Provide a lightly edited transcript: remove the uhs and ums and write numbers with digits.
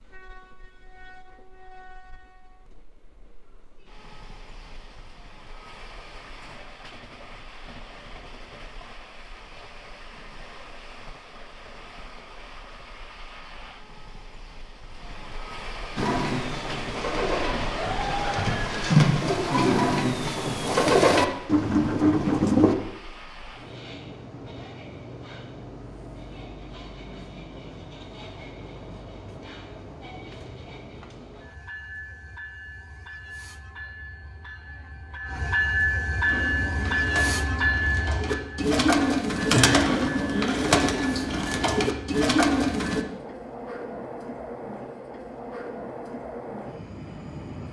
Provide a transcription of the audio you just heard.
(no speech)